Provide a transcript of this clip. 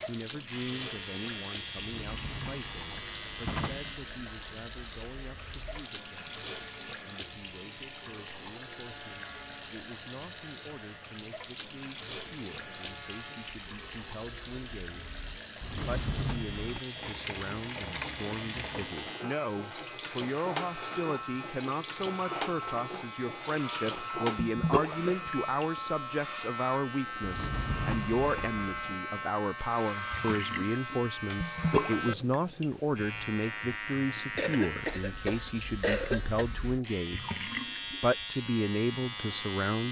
He never dreamed of any one coming out to fight him, but said that he was rather going up to view the place, and if he waited for reinforcements, it was not in order to make victory secure in case he should be compelled to engage, but to be enabled to surround and storm the city. No, for your hostility cannot so much hurt us as your friendship will be an argument to our subjects of our weakness, and your enmity of our power. For his reinforcements, it was not in order to make victory secure in case he should be compelled to engage, but to be enabled to surround